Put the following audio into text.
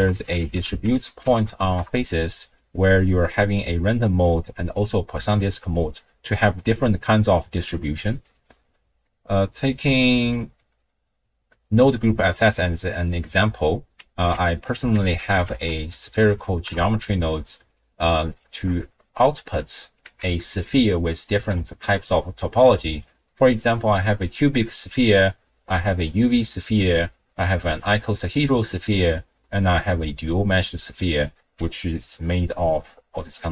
There's a distribute point on faces where you're having a random mode and also Poisson disk mode to have different kinds of distribution. Taking node group SS as an example, I personally have a spherical geometry nodes to output a sphere with different types of topology. For example, I have a cubic sphere, I have a UV sphere, I have an icosahedral sphere, and I have a dual mesh sphere, which is made of all this kind